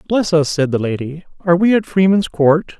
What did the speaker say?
"Bless us," said the lady. "Are we at Freeman's Court?"